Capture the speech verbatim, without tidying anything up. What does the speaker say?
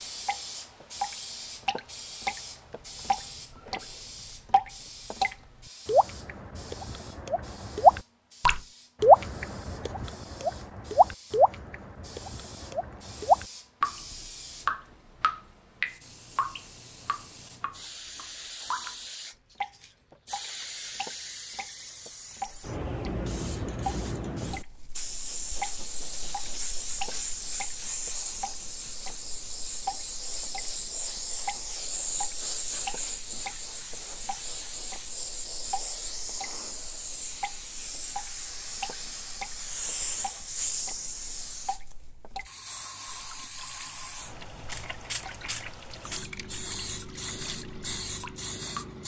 (no speech)